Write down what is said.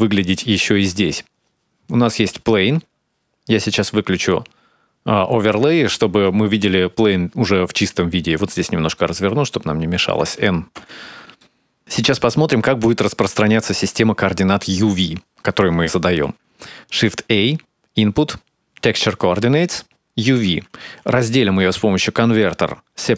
выглядеть еще и здесь. У нас есть plane. Я сейчас выключу оверлей, чтобы мы видели plane уже в чистом виде. Вот здесь немножко разверну, чтобы нам не мешалось N. Сейчас посмотрим, как будет распространяться система координат UV, которую мы задаем. Shift-A, Input, Texture Coordinates, UV. Разделим ее с помощью конвертер Separate